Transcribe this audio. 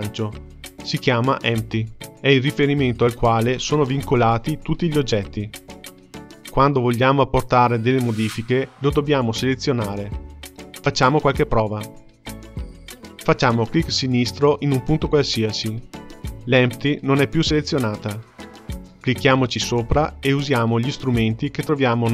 si chiama empty, è il riferimento al quale sono vincolati tutti gli oggetti. Quando vogliamo apportare delle modifiche lo dobbiamo selezionare. Facciamo qualche prova. Facciamo clic sinistro in un punto qualsiasi. L'empty non è più selezionata. Clicchiamoci sopra e usiamo gli strumenti che troviamo